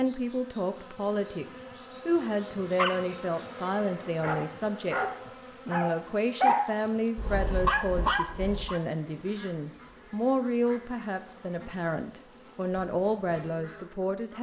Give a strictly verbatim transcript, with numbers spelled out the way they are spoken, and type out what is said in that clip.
and people talked politics, who had till then only felt silently on these subjects. In loquacious families, Bradlaugh caused dissension and division, more real perhaps than apparent, for not all Bradlaugh's supporters had